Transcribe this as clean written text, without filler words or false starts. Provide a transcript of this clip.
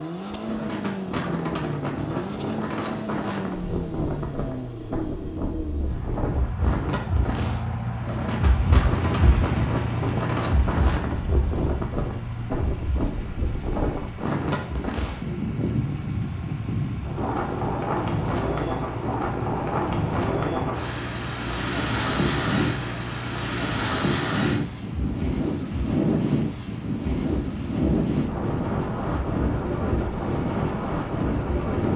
(no speech)